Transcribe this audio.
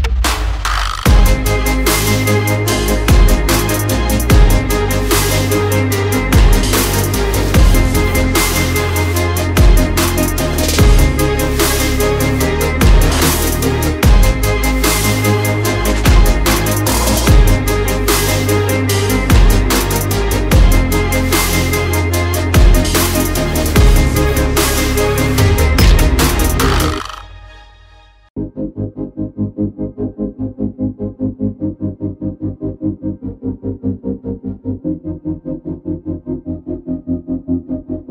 (no speech)